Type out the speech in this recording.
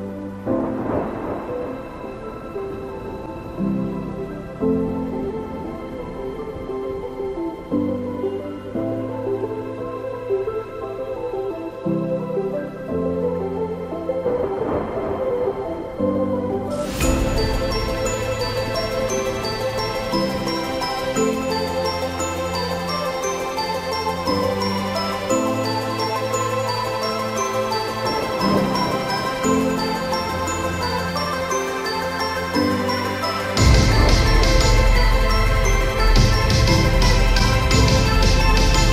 (no speech)